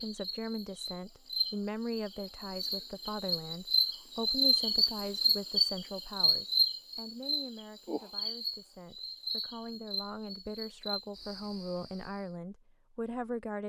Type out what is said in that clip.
of German descent, in memory of their ties with the fatherland, openly sympathized with the Central Powers, and many Americans of Irish descent, recalling their long and bitter struggle for home rule in Ireland, would have regarded